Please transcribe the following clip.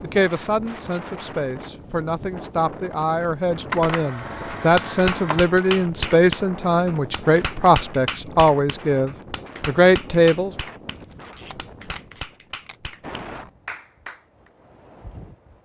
It gave a sudden sense of space, for nothing stopped the eye or hedged one in. That sense of liberty in space and time which great prospects always give. The great tables